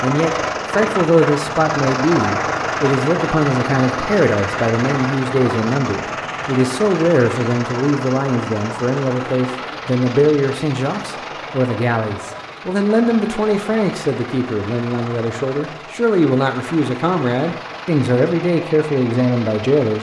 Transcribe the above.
and yet, frightful though this spot may be, it is looked upon as a kind of paradise by the men whose days are numbered. It is so rare for them to leave the lion's den for any other place than the barrier Saint-Jacques or the galleys. Well, then lend them the 20 francs, said the keeper, leaning on the other shoulder. Surely you will not refuse a comrade. Things are every day carefully examined by jailers,